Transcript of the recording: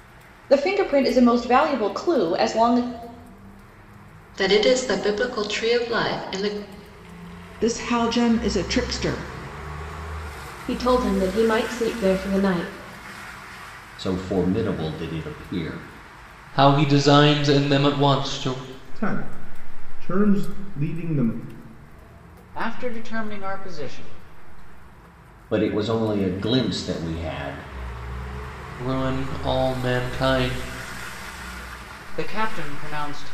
The fingerprint is a most valuable clue as long as that it is the biblical tree of life and the... This Haljan is a trickster. He told him that he might sleep there for the night. So formidable did it appear. How he designs in them at once to... 10. Terms leading them... After determining our position. But it was only a glimpse that we had. Ruin all mankind. The captain pronounced